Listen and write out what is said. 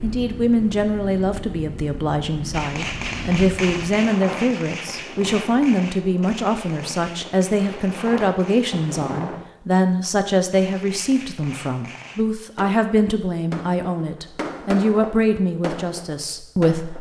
Indeed, women generally love to be of the obliging side, and if we examine their favorites, we shall find them to be much oftener such as they have conferred obligations on, than such as they have received them from. Booth, I have been to blame, I own it, and you upbraid me with justice, with